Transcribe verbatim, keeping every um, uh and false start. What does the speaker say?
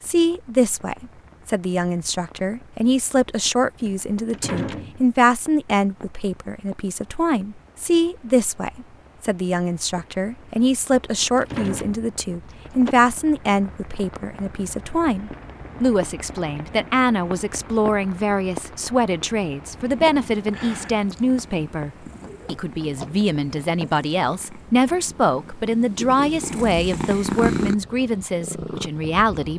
"See, this way," said the young instructor, and he slipped a short fuse into the tube and fastened the end with paper and a piece of twine. "See, this way," said the young instructor, and he slipped a short fuse into the tube and fastened the end with paper and a piece of twine. Louis explained that Anna was exploring various sweated trades for the benefit of an East End newspaper. He could be as vehement as anybody else, never spoke but in the driest way of those workmen's grievances, which in reality